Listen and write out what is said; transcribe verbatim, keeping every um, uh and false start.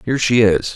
Here she is.